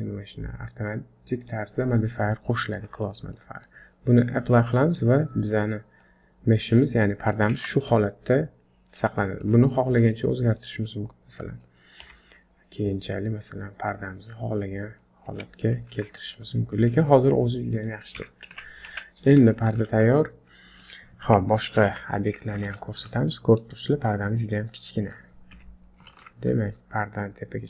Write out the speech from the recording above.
mana shuni avtomatik tarzda modifier qo'shiladi, class modifier. Buni apply qilamiz va bizani meshimiz, ya'ni pardamiz shu holatda saqlanadi. Buni xohlagancha o'zgartirishimiz mumkin. Masalan, keyinchalik masalan pardamizni xohlagan holatga keltirishimiz mumkin. Lekin hozir o'zi juda yaxshi turibdi. Endi parda tayyor. Xo'p, boshqa obyektlarni ham ko'rsatamiz. Korpusli pardamiz juda ham kichkina. Demak, pardani tepaga